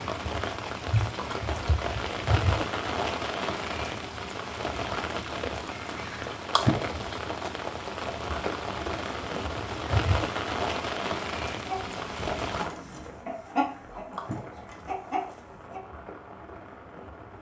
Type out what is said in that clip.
(no speech)